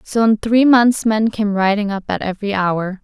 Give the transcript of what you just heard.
So in 3 months, men came riding up at every hour.